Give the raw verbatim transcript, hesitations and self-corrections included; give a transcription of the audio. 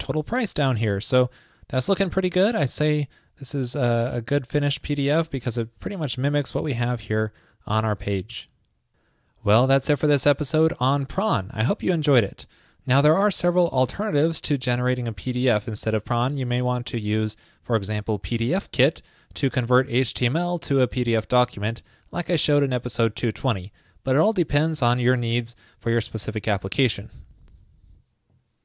total price down here. So that's looking pretty good. I'd say this is a, a good finished P D F because it pretty much mimics what we have here on our page. Well, that's it for this episode on Prawn. I hope you enjoyed it. Now, there are several alternatives to generating a P D F instead of Prawn. You may want to use, for example, P D F Kit to convert H T M L to a P D F document, like I showed in episode two twenty. But it all depends on your needs for your specific application.